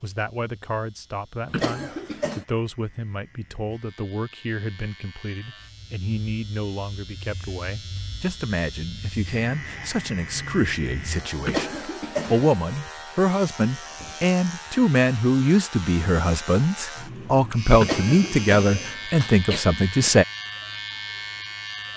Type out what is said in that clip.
Was that why the cards stopped that time? That those with him might be told that the work here had been completed and he need no longer be kept away? Just imagine, if you can, such an excruciating situation. A woman, her husband, and 2 men who used to be her husbands, all compelled to meet together and think of something to say.